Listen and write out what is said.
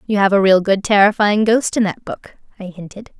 You have a real good terrifying ghost in that book, I hinted.